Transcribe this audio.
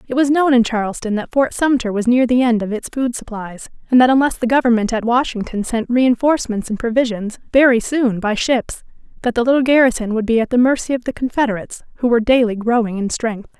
It was known in Charleston that Fort Sumter was near the end of its food supplies, and that unless the government at Washington sent reinforcements and provisions, very soon by ships, that the little garrison would be at the mercy of the Confederates, who were daily growing in strength.